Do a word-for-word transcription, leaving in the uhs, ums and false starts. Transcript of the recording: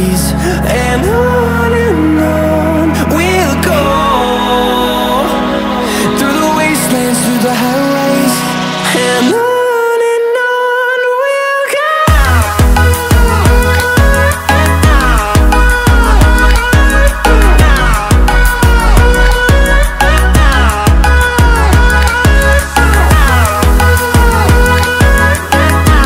And on and on we'll go, through the wastelands, through the highways, and on.